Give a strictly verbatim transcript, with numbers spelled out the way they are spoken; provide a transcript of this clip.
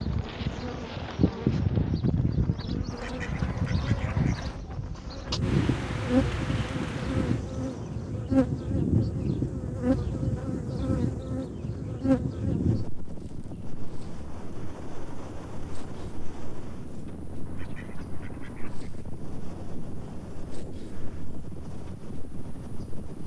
(no speech)